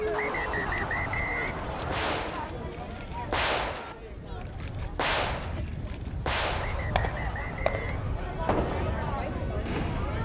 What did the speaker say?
(no speech)